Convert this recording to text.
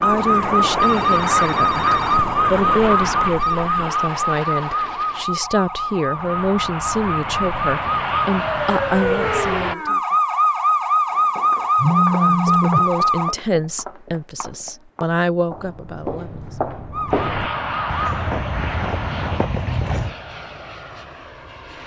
I don't wish anything said about it, but a girl disappeared from our house last night, and she stopped here, her emotions seeming to choke her, and I want someone to..." with the most intense emphasis. When I woke up about 11 this morning.